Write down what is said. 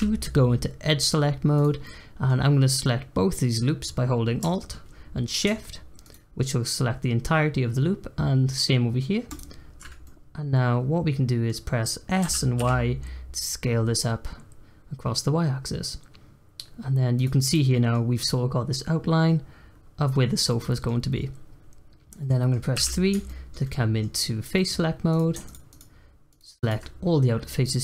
Q to go into edge select mode, and I'm going to select both these loops by holding Alt and Shift, which will select the entirety of the loop, and same over here. And now what we can do is press S and Y to scale this up across the Y-axis. And then you can see here now we've sort of got this outline of where the sofa is going to be. And then I'm going to press 3 to come into face select mode, select all the outer faces